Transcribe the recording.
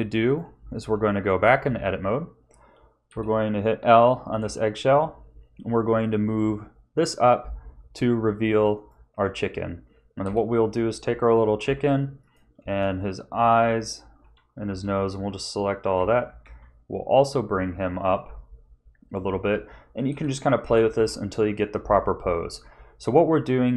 to do is we're going to go back into edit mode. We're going to hit L on this eggshell, and we're going to move this up to reveal our chicken. And then what we'll do is take our little chicken and his eyes and his nose, and we'll just select all of that. We'll also bring him up a little bit, and you can just kind of play with this until you get the proper pose. So what we're doing